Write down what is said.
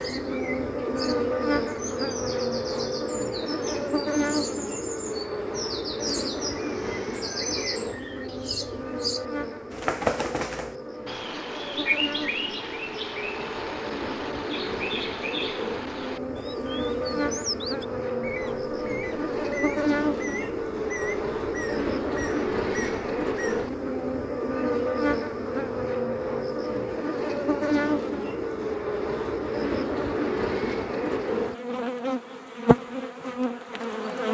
(no speech)